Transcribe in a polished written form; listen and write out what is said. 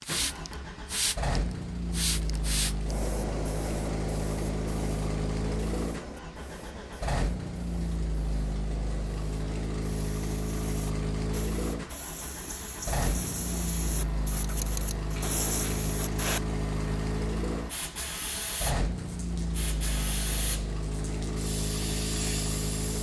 (no speech)